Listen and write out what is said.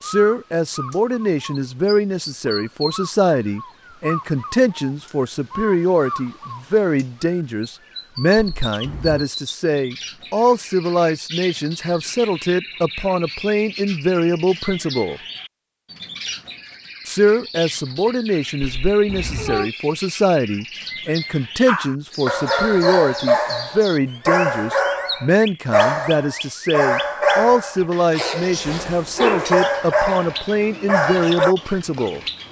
Sir, as subordination is very necessary for society, and contentions for superiority very dangerous, mankind, that is to say, all civilized nations, have settled it upon a plain invariable principle. Sir, as subordination is very necessary for society, and contentions for superiority very dangerous, mankind, that is to say, all civilized nations, have settled it upon a plain invariable principle.